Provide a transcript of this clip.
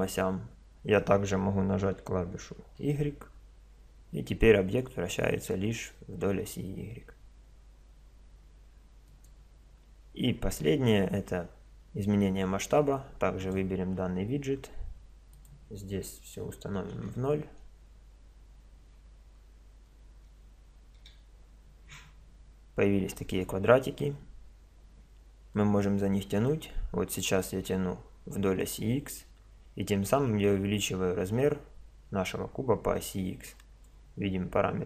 осям. Я также могу нажать клавишу Y, и теперь объект вращается лишь вдоль оси Y. И последнее — это изменение масштаба. Также выберем данный виджет. Здесь все установим в 0. Появились такие квадратики. Мы можем за них тянуть. Вот сейчас я тяну вдоль оси X. И тем самым я увеличиваю размер нашего куба по оси X. Видим параметр